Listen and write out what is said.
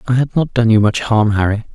I had not done you much harm, Harry.